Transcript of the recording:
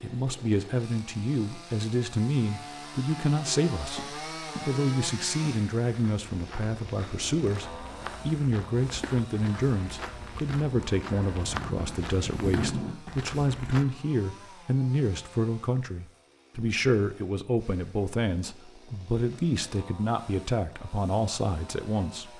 It must be as evident to you as it is to me that you cannot save us. Although you succeed in dragging us from the path of our pursuers, even your great strength and endurance could never take one of us across the desert waste which lies between here and the nearest fertile country. To be sure, it was open at both ends, but at least they could not be attacked upon all sides at once.